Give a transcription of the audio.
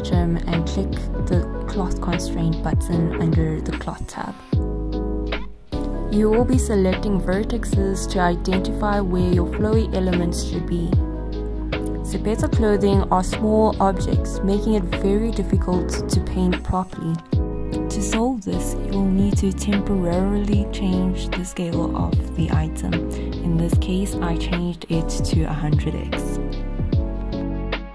trim and click the cloth constraint button under the cloth tab. You will be selecting vertexes to identify where your flowy elements should be. Zepeto clothing are small objects, making it very difficult to paint properly. To solve this, you will need to temporarily change the scale of the item. In this case, I changed it to 100x.